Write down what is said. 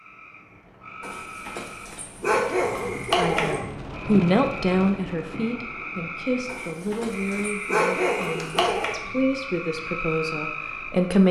He knelt down at her feet and kissed the little weary white hands, pleased with this proposal, and commanded